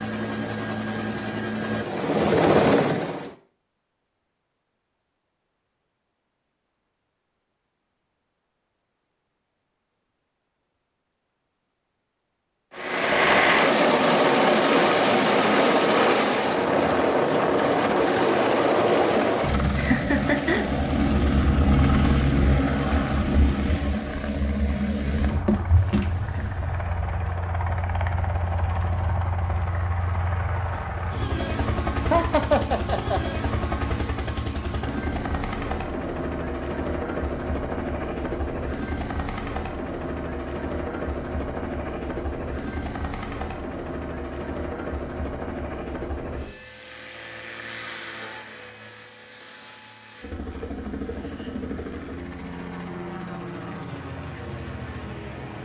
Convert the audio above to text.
(no speech)